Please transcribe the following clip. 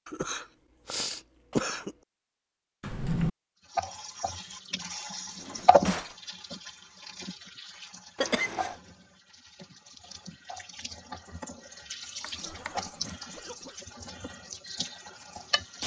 (no speech)